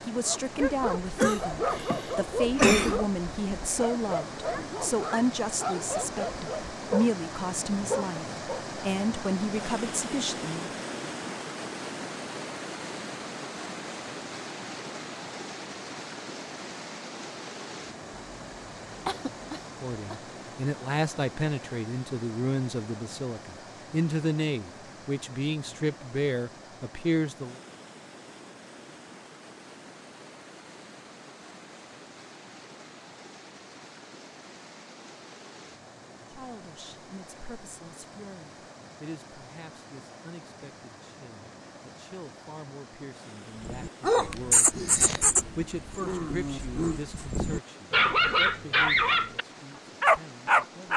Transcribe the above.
He was stricken down with fever. The fate of the woman he had so loved, so unjustly suspected, nearly cost him his life. And when he recovered sufficiently, and at last I penetrate into the ruins of the basilica, into the nave, which, being stripped bare, appears the childish in its purposeless fury. It is perhaps this unexpected chill, a chill far more piercing than that of the world, which at first grips you and disconcerts you.